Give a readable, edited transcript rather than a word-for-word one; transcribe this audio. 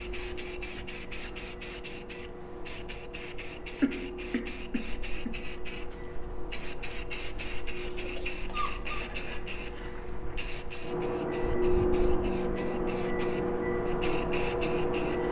(no speech)